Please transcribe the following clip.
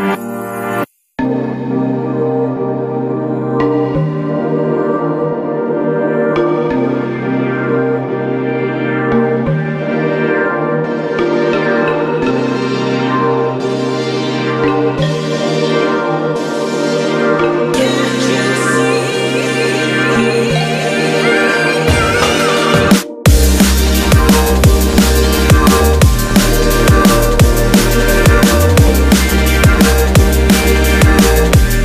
(no speech)